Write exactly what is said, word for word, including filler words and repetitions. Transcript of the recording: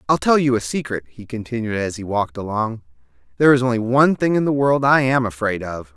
I'll tell you a secret, he continued as he walked along. There is only one thing in the world I am afraid of.